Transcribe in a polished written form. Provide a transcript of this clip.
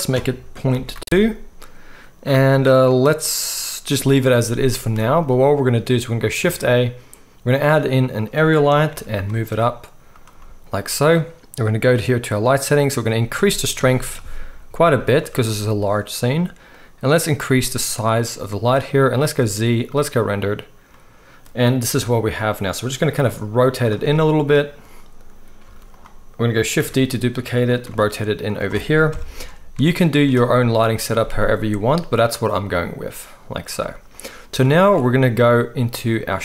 Let's make it 0.2, and let's just leave it as it is for now. But what we're going to do is we're going to go Shift A, we're going to add in an area light and move it up like so. We're going to go here to our light settings. We're going to increase the strength quite a bit because this is a large scene, and let's increase the size of the light here, and let's go Z, let's go rendered, and this is what we have now. So we're just going to kind of rotate it in a little bit. We're going to go Shift D to duplicate it, rotate it in over here. You can do your own lighting setup however you want, but that's what I'm going with, like so. So now we're going to go into our